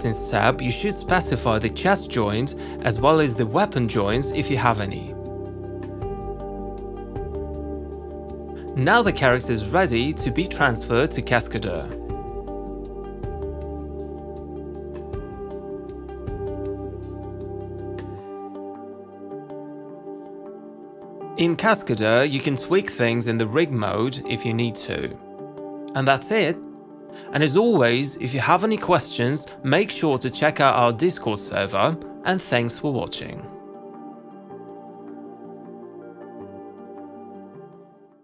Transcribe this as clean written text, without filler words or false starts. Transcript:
Since tab, you should specify the chest joint as well as the weapon joints if you have any. Now the character is ready to be transferred to Cascadeur. In Cascadeur, you can tweak things in the rig mode if you need to. And that's it. And as always, if you have any questions, make sure to check out our Discord server, and thanks for watching.